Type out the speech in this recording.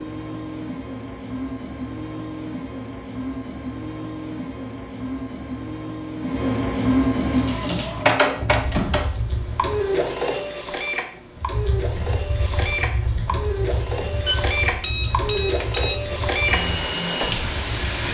(no speech)